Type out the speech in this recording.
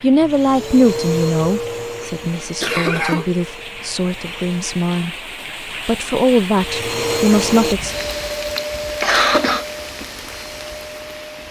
You never liked Milton, you know, said Mrs. Thornton with a sort of grim smile. But for all that, we must not